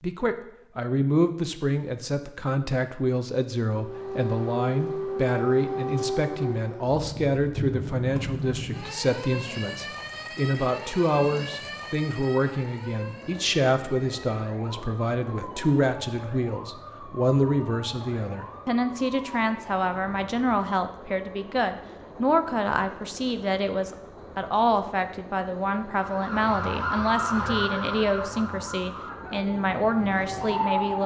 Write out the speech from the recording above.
Be quick! I removed the spring and set the contact wheels at 0, and the line, battery, and inspecting men all scattered through the financial district to set the instruments. In about 2 hours, things were working again. Each shaft with its dial was provided with 2 ratcheted wheels, one the reverse of the other. Tendency to trance, however, my general health appeared to be good, nor could I perceive that it was at all affected by the one prevalent malady, unless indeed an idiosyncrasy in my ordinary sleep may be